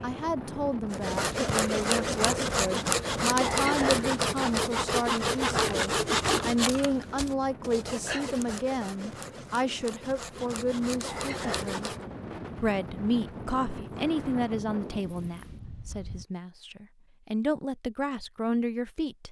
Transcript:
I had told them that when they went westward, my time would be come for starting eastward, and being unlikely to see them again, I should hope for good news frequently. Bread, meat, coffee, anything that is on the table now, said his master, and don't let the grass grow under your feet.